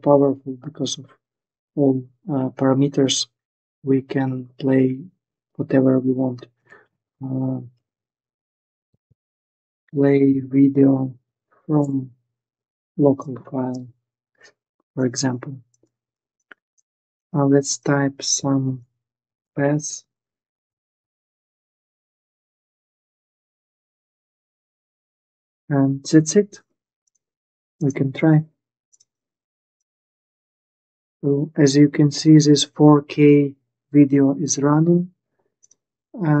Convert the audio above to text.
powerful because of all parameters. We can play whatever we want. Play video from local file, for example. Let's type some paths. And that's it. We can try. So as you can see, this 4K video is running.